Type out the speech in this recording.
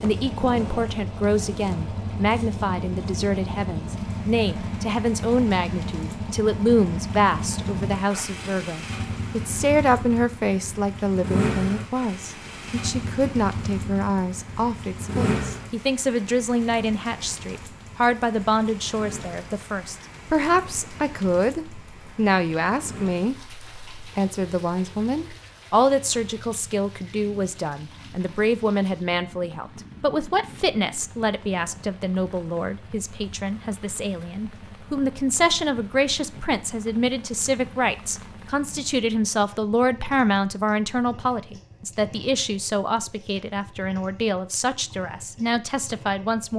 and the equine portent grows again, magnified in the deserted heavens, nay, to heaven's own magnitude, till it looms vast over the house of Virgo. It stared up in her face like the living thing it was, and she could not take her eyes off its face. He thinks of a drizzling night in Hatch Street, hard by the bonded shores there, the first. Perhaps I could, now you ask me, answered the wise woman. All that surgical skill could do was done, and the brave woman had manfully helped. But with what fitness, let it be asked of the noble lord, his patron, has this alien, whom the concession of a gracious prince has admitted to civic rights, constituted himself the lord paramount of our internal polity, that the issue so auspicated after an ordeal of such duress now testified once more